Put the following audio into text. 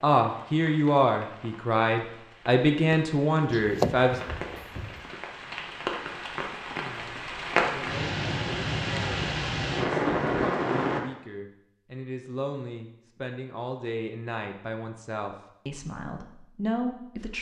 "Ah, here you are," he cried. I began to wonder if I was... weaker, and it is lonely spending all day and night by oneself. He smiled. No, if the